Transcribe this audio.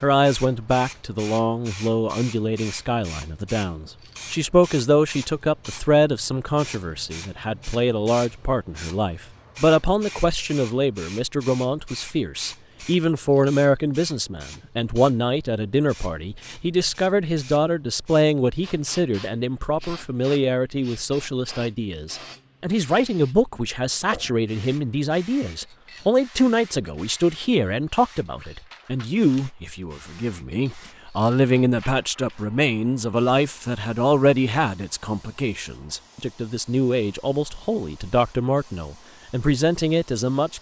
Her eyes went back to the long, low, undulating skyline of the Downs. She spoke as though she took up the thread of some controversy that had played a large part in her life. But upon the question of labor, Mr. Grammont was fierce, even for an American businessman, and one night at a dinner party he discovered his daughter displaying what he considered an improper familiarity with socialist ideas. "And he's writing a book which has saturated him in these ideas. Only 2 nights ago we stood here and talked about it. And you, if you will forgive me, are living in the patched-up remains of a life that had already had its complications." The subject of this new age almost wholly to Dr. Martineau, and presenting it as a much